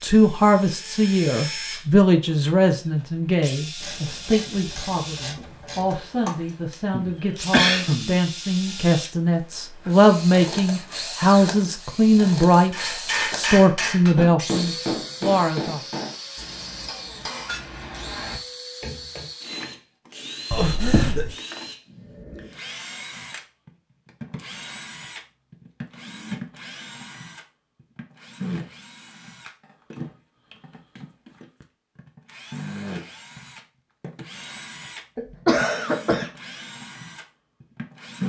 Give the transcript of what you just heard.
2 harvests a year, village is resonant and gay, a stately poverty. All Sunday, the sound of guitars, dancing, castanets, love-making, houses clean and bright, storks in the belfries, Laura.